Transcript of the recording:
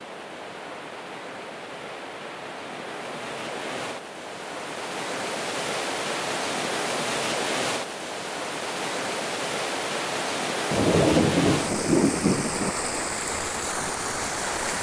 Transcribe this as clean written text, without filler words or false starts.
(no speech)